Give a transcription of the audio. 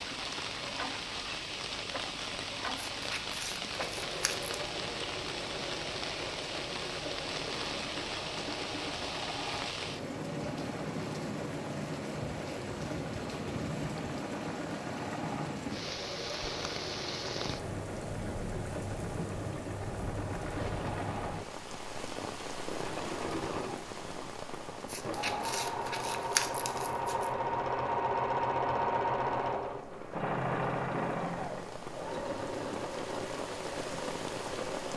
(no speech)